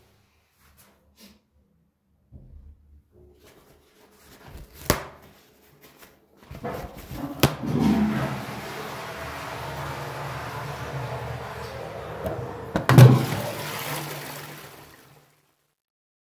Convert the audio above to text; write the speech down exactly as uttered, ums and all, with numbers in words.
(no speech)